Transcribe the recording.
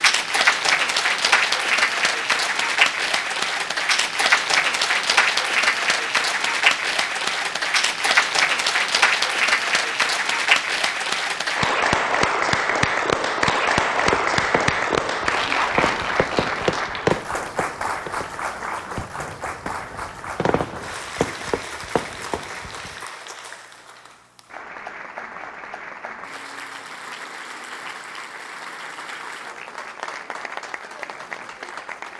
(no speech)